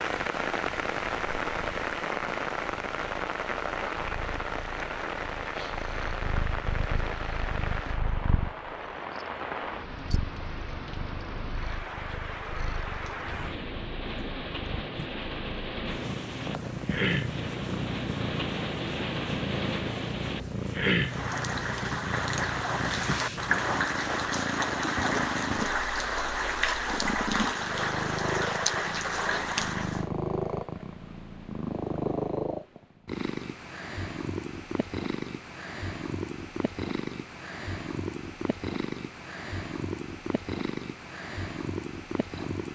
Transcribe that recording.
(no speech)